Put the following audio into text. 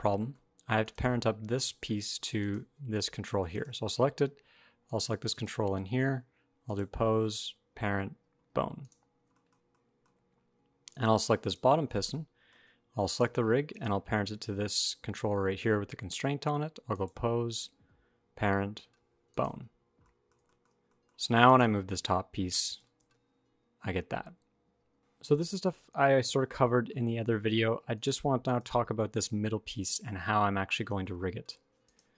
problem, I have to parent up this piece to this control here. So I'll select it, I'll select this control in here, I'll do pose, parent, bone. And I'll select this bottom piston, I'll select the rig, and I'll parent it to this controller right here with the constraint on it. I'll go pose, parent, bone. So now when I move this top piece, I get that. So this is stuff I sort of covered in the other video. I just want to now talk about this middle piece and how I'm actually going to rig it.